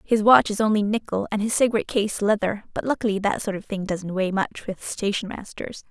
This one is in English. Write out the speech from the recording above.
His watch is only nickel and his cigarette case leather, but luckily that sort of thing doesn't weigh much with station masters.